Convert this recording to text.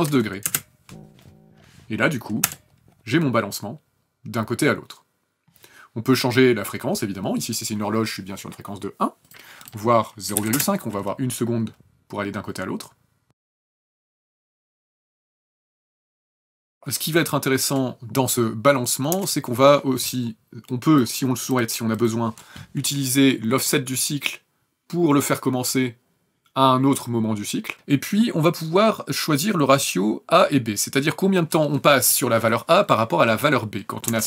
degrés. Et là, du coup, j'ai mon balancement d'un côté à l'autre. On peut changer la fréquence, évidemment. Ici, si c'est une horloge, je suis bien sur une fréquence de 1, voire 0,5. On va avoir 1 seconde pour aller d'un côté à l'autre. Ce qui va être intéressant dans ce balancement, c'est qu'on va aussi, on peut, si on le souhaite, si on a besoin, utiliser l'offset du cycle pour le faire commencer à un autre moment du cycle. Et puis, on va pouvoir choisir le ratio A et B, c'est-à-dire combien de temps on passe sur la valeur A par rapport à la valeur B. Quand on a